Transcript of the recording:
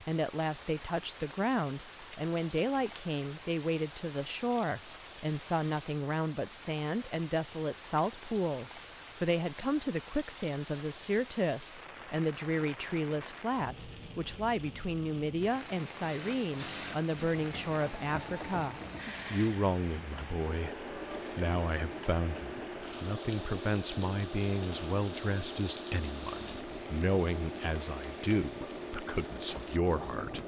and at last they touched the ground, and when daylight came they waded to the shore, and saw nothing round but sand and desolate salt pools, for they had come to the quicksands of the Syrtis, and the dreary treeless flats which lie between Numidia and Cyrene on the burning shore of Africa. You wrong me, my boy. Now I have found you. Nothing prevents my being as well-dressed as anyone, knowing as I do the goodness of your heart.